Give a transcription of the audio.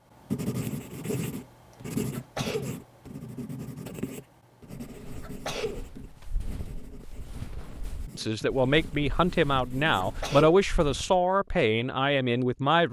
That will make me hunt him out now, but a wish for the sore pain I am in with my